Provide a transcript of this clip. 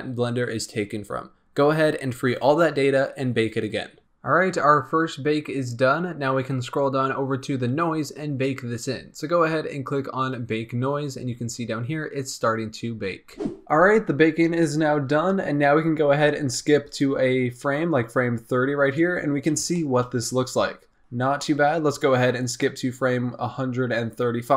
Blender is taken from. Go ahead and free all that data and bake it again. Alright, our first bake is done. Now we can scroll down over to the noise and bake this in. So go ahead and click on bake noise, and you can see down here it's starting to bake. Alright, the baking is now done, and now we can go ahead and skip to a frame like frame 30 right here, and we can see what this looks like. Not too bad. Let's go ahead and skip to frame 135.